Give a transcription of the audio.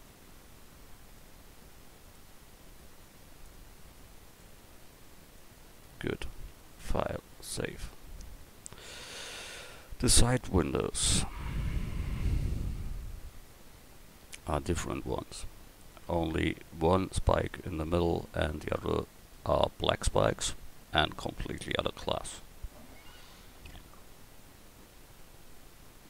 Good. File, save. The side windows are different ones. Only one spike in the middle and the other are black spikes and completely other class.